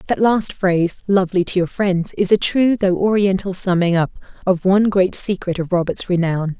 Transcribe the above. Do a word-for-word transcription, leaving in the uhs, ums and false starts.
That last phrase, lovely to your friends, is a true though oriental summing up of one great secret of Robert's renown.